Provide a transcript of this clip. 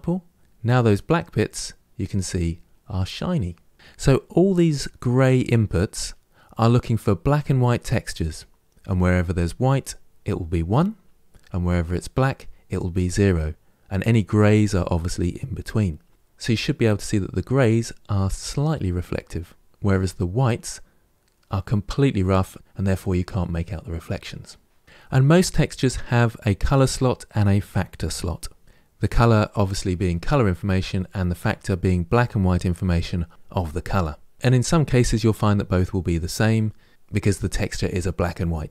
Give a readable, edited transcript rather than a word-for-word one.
Now those black bits you can see are shiny. So all these grey inputs are looking for black and white textures, and wherever there's white it will be 1, and wherever it's black it will be 0, and any greys are obviously in between. So you should be able to see that the greys are slightly reflective, whereas the whites are completely rough and therefore you can't make out the reflections. And most textures have a colour slot and a factor slot. The colour obviously being colour information and the factor being black and white information of the colour. And in some cases you'll find that both will be the same because the texture is a black and white